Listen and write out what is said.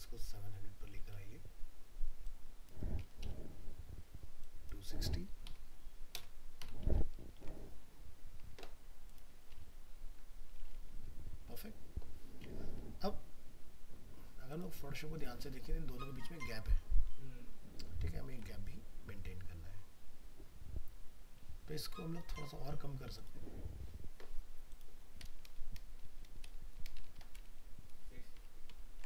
इसको 700 पर लेकर आइए, 260, परफेक्ट। अब अगर लोग फ्रंट शो को ध्यान से देखें, इन दोनों के बीच में गैप है, ठीक है, हमें एक गैप भी मेंटेन करना है। तो इसको हम लोग थोड़ा सा और कम कर सकते हैं, 60